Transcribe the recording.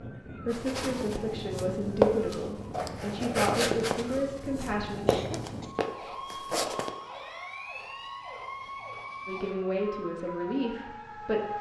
Her sister's affliction was indubitable, and she thought with the tenderest compassion giving way to as a relief, but